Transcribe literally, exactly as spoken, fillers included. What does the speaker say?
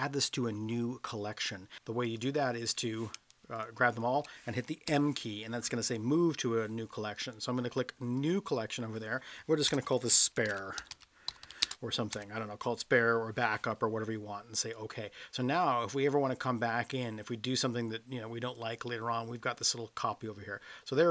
add this to a new collection. The way you do that is to uh, grab them all and hit the M key, and that's going to say move to a new collection. So I'm going to click new collection over there. We're just going to call this spare or something. I don't know, call it spare or backup or whatever you want, and say okay. So now if we ever want to come back in, if we do something that, you know, we don't like later on, we've got this little copy over here. So there